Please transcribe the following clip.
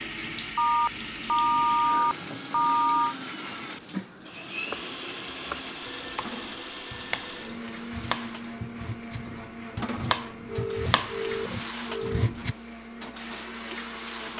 (no speech)